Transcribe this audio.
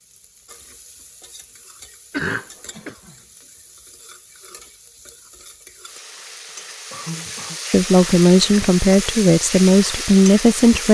His locomotion compared to it's the most magnificent